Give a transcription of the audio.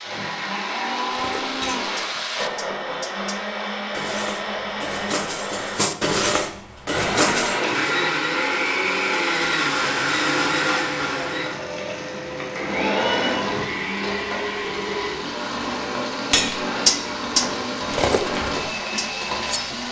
(no speech)